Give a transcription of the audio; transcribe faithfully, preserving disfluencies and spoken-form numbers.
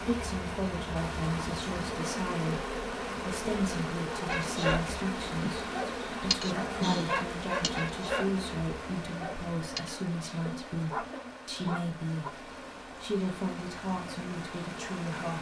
Dixon followed her again as she was decided, ostensibly to receive instructions, but with a pride to indulge her to force her into repose as soon as might be. She may be. She will find it hard to meet with a true heart